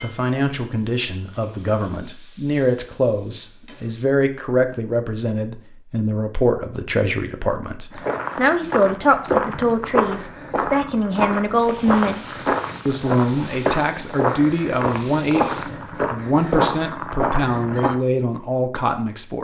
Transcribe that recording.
The financial condition of the government near its close is very correctly represented in the report of the Treasury Department. Now he saw the tops of the tall trees, beckoning him in a golden mist. This loom, a tax or duty of 1/8 of 1% per pound, was laid on all cotton exports.